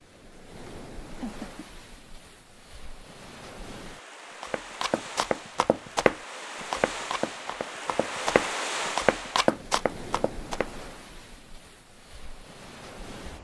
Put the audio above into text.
(no speech)